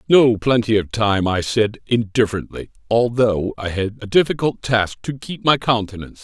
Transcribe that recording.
No, plenty of time, I said indifferently, although I had a difficult task to keep my countenance.